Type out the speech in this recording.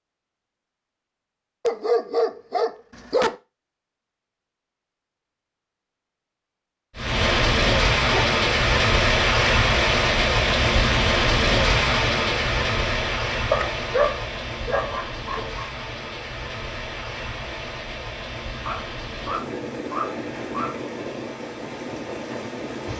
(no speech)